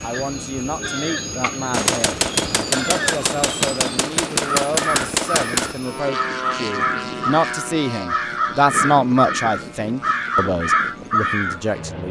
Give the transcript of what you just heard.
I want you not to meet that mad hill. Conduct yourself so that neither the world nor the servants can reproach you. Not to see him. That's not much, I think. Elbows, looking dejectedly.